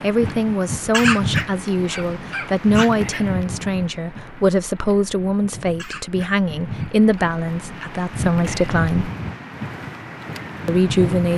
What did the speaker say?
Everything was so much as usual that no itinerant stranger would have supposed a woman's fate to be hanging in the balance at that summer's decline. The rejuvenating